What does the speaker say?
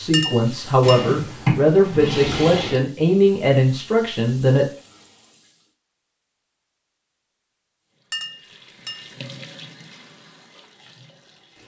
sequence, however, rather fits a question aiming at instruction than at